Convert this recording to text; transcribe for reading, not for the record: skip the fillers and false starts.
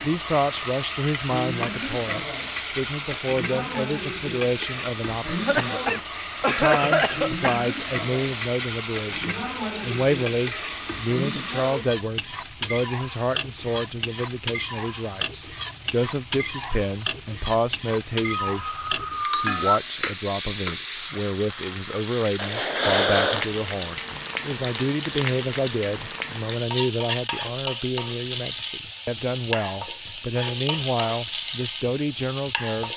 These thoughts rushed through his mind like a torrent, sweeping before them every consideration of an opposite tendency. The time, besides, admitted of no deliberation, and Waverley, kneeling to Charles Edward, devoted his heart and sword to the vindication of his rights. Joseph dipped his pen, and paused meditatively to watch a drop of ink, wherewith it was overladen, fall back into the horn. It was my duty to behave as I did, the moment I knew that I had the honour of being near your Majesty. I have done well, but in the meanwhile this doughty general's nerves